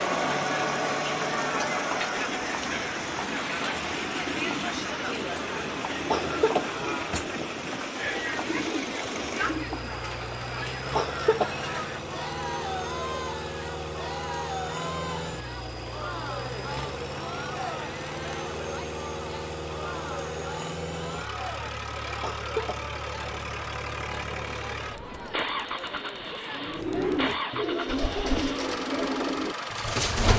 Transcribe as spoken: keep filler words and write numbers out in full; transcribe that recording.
(no speech)